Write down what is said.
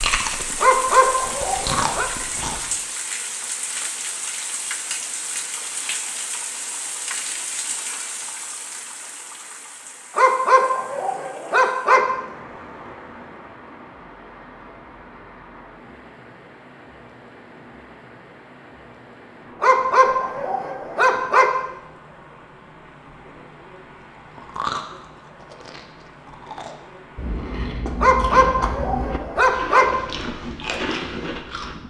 (no speech)